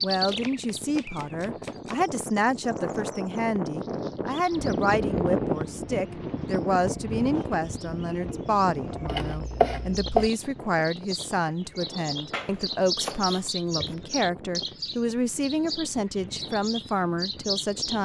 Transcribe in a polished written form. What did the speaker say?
Well, didn't you see, Potter? I had to snatch up the first thing handy. I hadn't a riding whip or stick. There was to be an inquest on Leonard's body tomorrow, and the police required his son to attend. Of Oak's promising-looking character, who was receiving a percentage from the farmer till such time